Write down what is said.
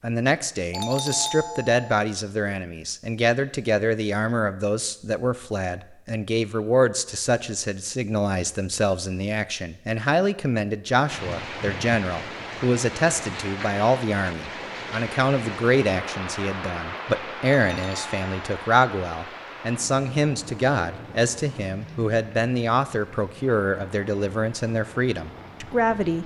On the next day, Moses stripped the dead bodies of their enemies, and gathered together the armor of those that were fled, and gave rewards to such as had signalized themselves in the action, and highly commended Joshua, their general, who was attested to by all the army, on account of the great actions he had done. But Aaron and his family took Raguel, and sung hymns to God, as to him who had been the author-procurer of their deliverance and their freedom. Gravity.